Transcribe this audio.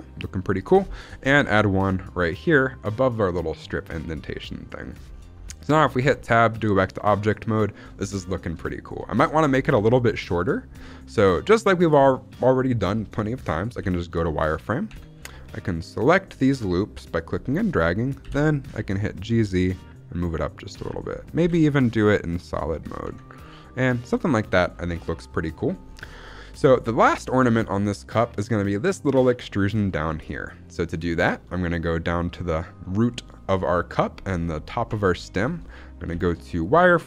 looking pretty cool, and add one right here above our little strip indentation thing. So now if we hit tab, do go back to object mode, this is looking pretty cool. I might want to make it a little bit shorter. So just like we've already done plenty of times, I can just go to wireframe. I can select these loops by clicking and dragging, then I can hit GZ and move it up just a little bit. Maybe even do it in solid mode. And something like that I think looks pretty cool. So the last ornament on this cup is going to be this little extrusion down here. So to do that, I'm going to go down to the root of our cup and the top of our stem. I'm going to go to wireframe.